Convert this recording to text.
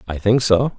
I think so.